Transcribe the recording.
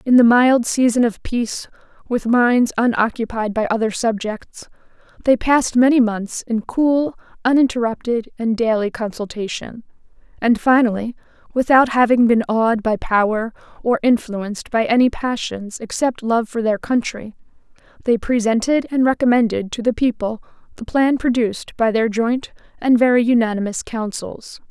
In the mild season of peace, with minds unoccupied by other subjects, they passed many months in cool, uninterrupted, and daily consultation, and finally, without having been awed by power or influenced by any passions except love for their country, they presented and recommended to the people the plan produced by their joint and very unanimous councils.